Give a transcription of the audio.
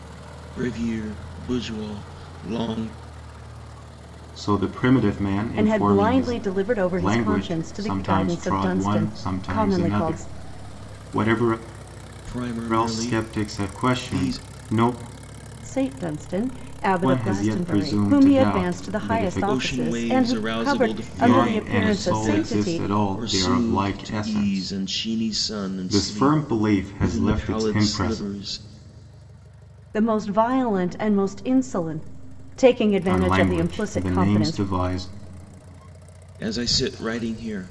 Revere, bourgeois, long. So the primitive man, and had blindly delivered over his conscience to the guidance of Dunstan, commonly called. Whatever else skeptics have questioned, nope. Saint Dunstan, abbot of Glastonbury, whom he advanced to the highest offices, and who covered under the appearance of sanctity. At all, they are of like essence. This firm belief has left its impress. The most violent and most insolent, taking advantage of the implicit confidence. As I sit writing here,